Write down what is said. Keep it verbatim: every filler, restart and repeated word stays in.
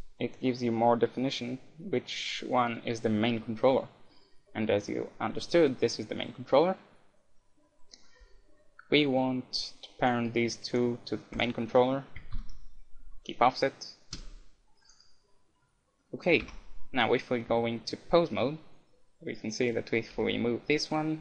it gives you more definition which one is the main controller. And as you understood, this is the main controller. We want to parent these two to the main controller. Keep offset. Okay, now if we go into pose mode, we can see that if we move this one,